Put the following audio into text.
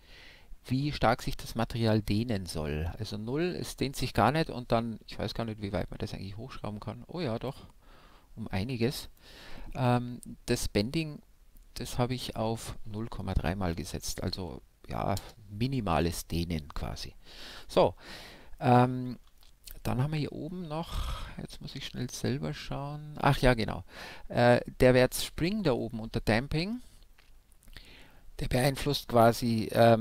wie stark sich das Material dehnen soll. Also 0, es dehnt sich gar nicht und dann, ich weiß gar nicht, wie weit man das eigentlich hochschrauben kann. Oh ja, doch, um einiges. Das Bending, das habe ich auf 0,3 mal gesetzt, also ja, minimales Dehnen quasi. So, dann haben wir hier oben noch, jetzt muss ich schnell selber schauen, ach ja genau, der Wert Spring da oben unter Damping, der beeinflusst quasi